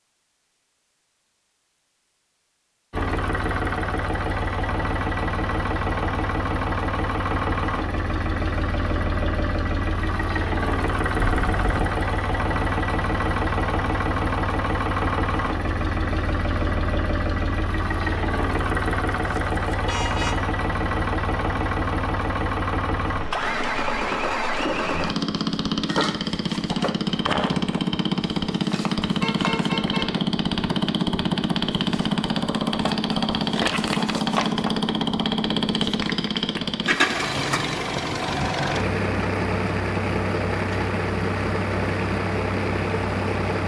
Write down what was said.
(no speech)